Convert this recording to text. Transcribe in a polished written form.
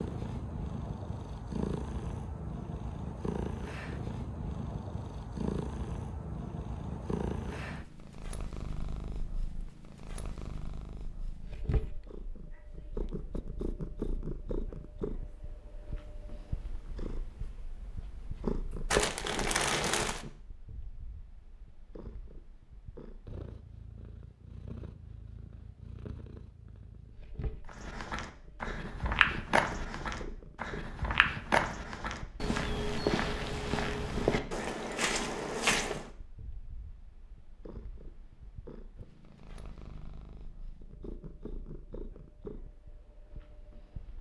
(no speech)